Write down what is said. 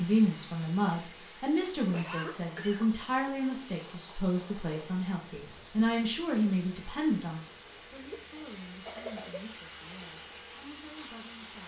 convenience from the mud, and Mr. Wingfield says it is entirely a mistake to suppose the place unhealthy, and I am sure he may be depended on.